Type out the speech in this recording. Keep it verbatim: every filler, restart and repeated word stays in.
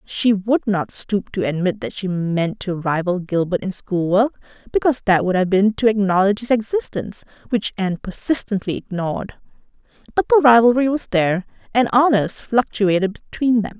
She would not stoop to admit that she meant to rival Gilbert in schoolwork, because that would have been to acknowledge his existence, which Anne persistently ignored. But the rivalry was there, and honours fluctuated between them.